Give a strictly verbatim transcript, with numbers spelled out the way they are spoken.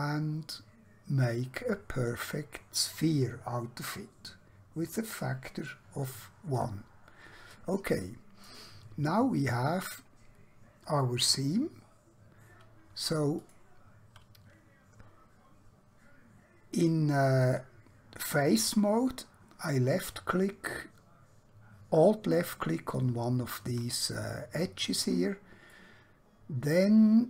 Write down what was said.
and make a perfect sphere out of it with a factor of one. Okay, now we have our seam. So in uh, face mode, I left click, alt left click on one of these uh, edges here. Then